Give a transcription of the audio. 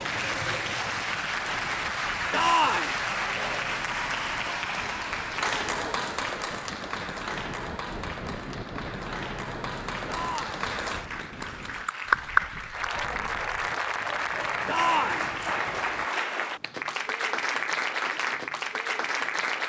Die! Die!